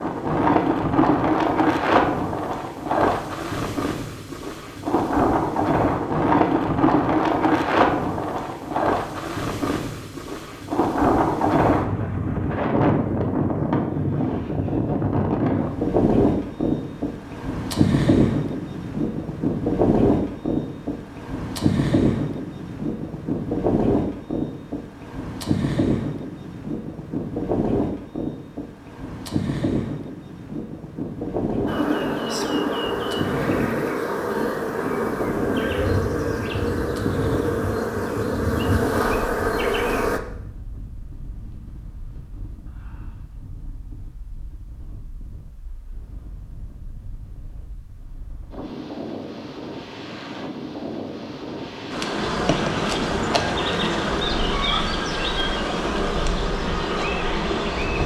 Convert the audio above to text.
(no speech)